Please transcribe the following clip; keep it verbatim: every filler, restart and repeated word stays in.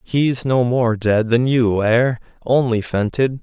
He's no more dead than you are, only fainted.